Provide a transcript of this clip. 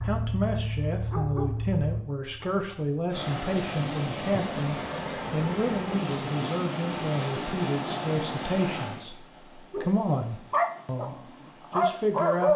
Count Timashev and the lieutenant were scarcely less impatient than the captain, and really needed his urgent and repeated solicitations. Come on, just figure out